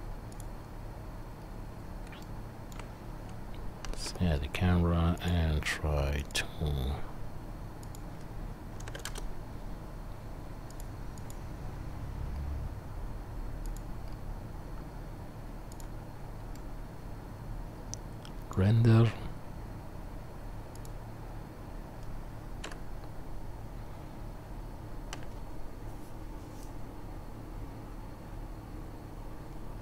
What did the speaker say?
Let's add the camera and try to render.